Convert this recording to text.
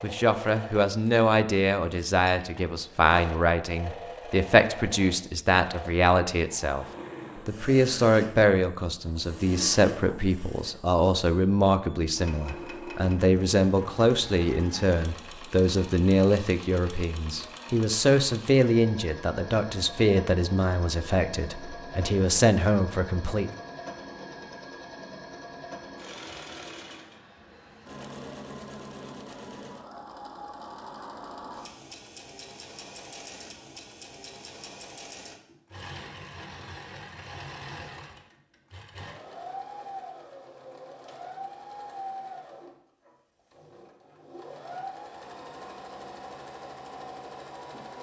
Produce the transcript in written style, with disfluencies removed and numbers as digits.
With Joffre, who has no idea or desire to give us fine writing, the effect produced is that of reality itself. The prehistoric burial customs of these separate peoples are also remarkably similar, and they resemble closely, in turn, those of the Neolithic Europeans. He was so severely injured that the doctors feared that his mind was affected, and he was sent home for a complete